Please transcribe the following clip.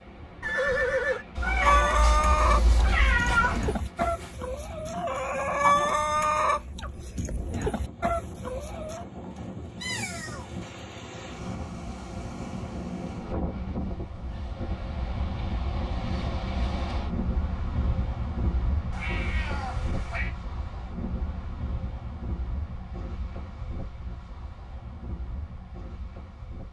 (no speech)